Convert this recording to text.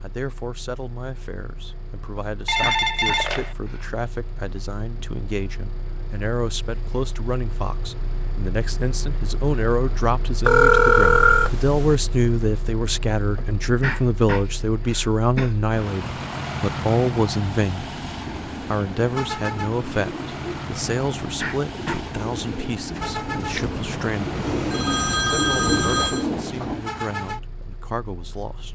I therefore settled my affairs, and provided a stock of goods fit for the traffic I designed to engage in. An arrow sped close to Running Fox, and the next instant his own arrow dropped his enemy to the ground. The Delawares knew that if they were scattered and driven from the village they would be surrounded and annihilated, but all was in vain. Our endeavors had no effect. The sails were split into 1,000 pieces, and the ship was stranded. Several of the merchants and seamen were drowned, and the cargo was lost.